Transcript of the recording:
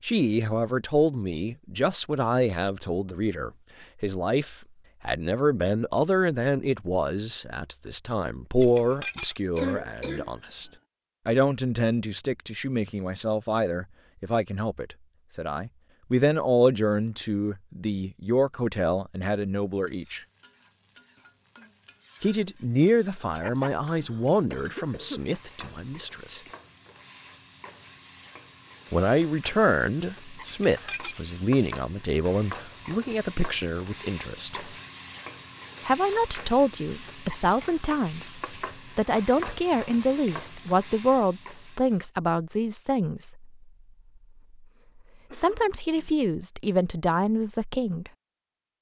She, however, told me just what I have told the reader. His life had never been other than it was at this time, poor, obscure, and honest. "I don't intend to stick to shoemaking myself either, if I can help it," said I. We then all adjourned to the York Hotel and had a nobbler each. Seated near the fire, my eyes wandered from Smith to my mistress. When I returned, Smith was leaning on the table and looking at the picture with interest. "Have I not told you 1,000 times that I don't care in the least what the world thinks about these things?" Sometimes he refused even to dine with the king.